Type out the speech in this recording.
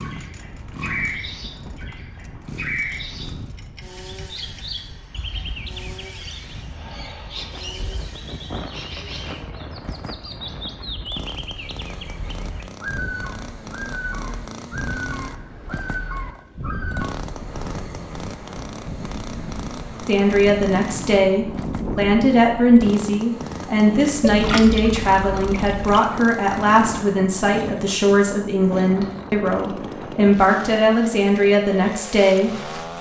Andrea the next day landed at Brindisi, and this night and day travelling had brought her at last within sight of the shores of England. Cairo embarked at Alexandria the next day,